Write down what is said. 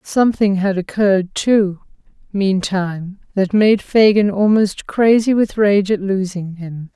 Something had occurred, too, meantime, that made Fagin almost crazy with rage at losing him.